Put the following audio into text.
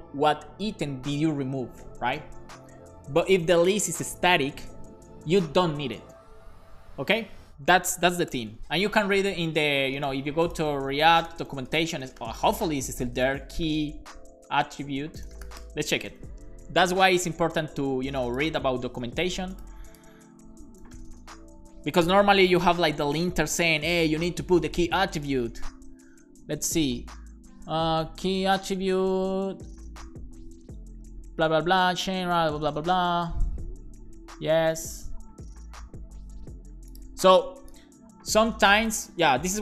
what item did you remove, right? But if the list is static, you don't need it. Okay, that's the thing, and you can read it in the, you know, if you go to React documentation, hopefully it's still there, key attribute. Let's check it. That's why it's important to, you know, read about documentation, because normally you have like the linter saying, hey, you need to put the key attribute. Let's see, key attribute, blah blah blah, chain, blah blah blah blah. Yes. So sometimes, yeah, this is